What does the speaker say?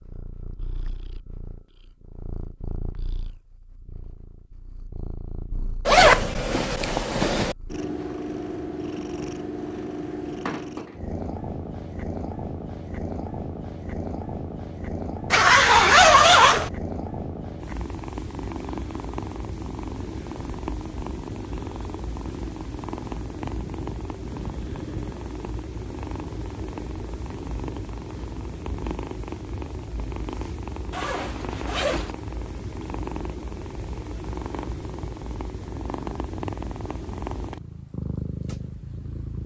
(no speech)